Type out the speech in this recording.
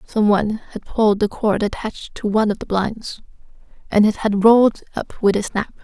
Someone had pulled the cord attached to one of the blinds, and it had rolled up with a snap.